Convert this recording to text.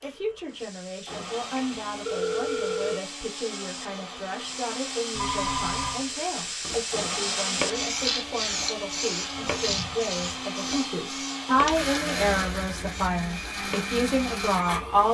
The future generations will undoubtedly wonder where this peculiar kind of brush got its unusual tongue and tail, as well as wonder if it performed little feet and strange ways of the cuckoo. High in the air rose the fire, diffusing abroad all